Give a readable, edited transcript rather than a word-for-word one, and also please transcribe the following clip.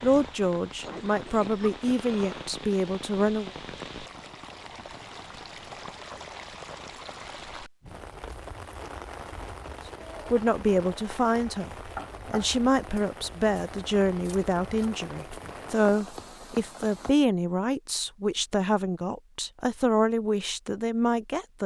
Lord George might probably even yet be able to run away. Would not be able to find her, and she might perhaps bear the journey without injury. Though, if there be any rights, which they haven't got, I thoroughly wish that they might get them.